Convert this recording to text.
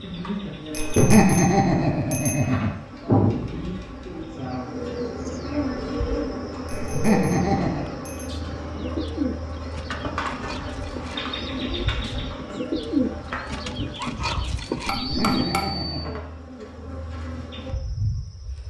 (no speech)